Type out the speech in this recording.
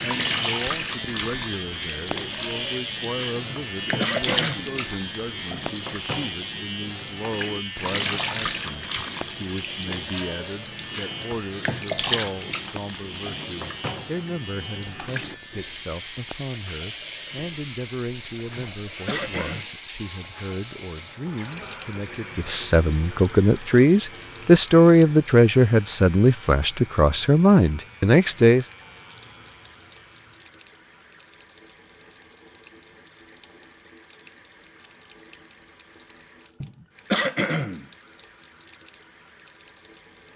and will also be regular there. It will require a vivid and well-chosen judgment to perceive it in these low and private actions, to which may be added that order the dull, sombre virtue. Their number had impressed itself upon her, and endeavoring to remember what it was she had heard or dreamed connected with 7 cocoanut trees, the story of the treasure had suddenly flashed across her mind. The next day,